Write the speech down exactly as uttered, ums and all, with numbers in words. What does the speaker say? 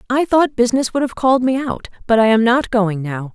I thought business would have called me out, but I am not going now.